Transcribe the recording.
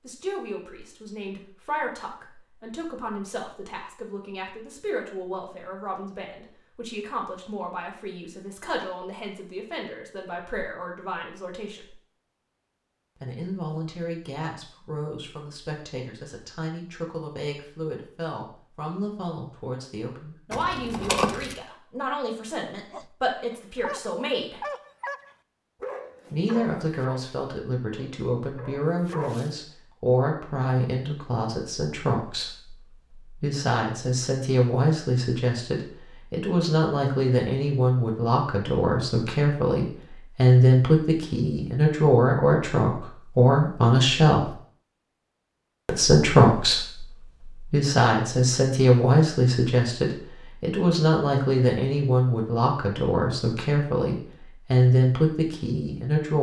The Stillwheel priest was named Friar Tuck, and took upon himself the task of looking after the spiritual welfare of Robin's band, which he accomplished more by a free use of his cudgel on the heads of the offenders than by prayer or divine exhortation. An involuntary gasp rose from the spectators as a tiny trickle of egg fluid fell from the funnel towards the open. Now I use the old Eureka, not only for sentiment, but it's the purest so made. Neither of the girls felt at liberty to open bureau drawers or pry into closets and trunks. Besides, as Cynthia wisely suggested, it was not likely that anyone would lock a door so carefully and then put the key in a drawer or a trunk or on a shelf. And trunks. Besides, as Cynthia wisely suggested, it was not likely that anyone would lock a door so carefully and then put the key in a drawer